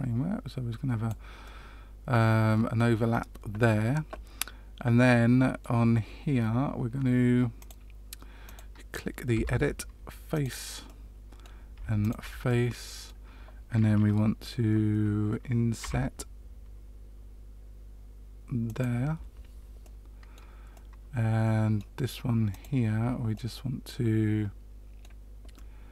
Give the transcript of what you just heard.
framework, so we're going to have an overlap there, and then on here we're going to click the edit face and face, and then we want to inset there, and this one here we just want to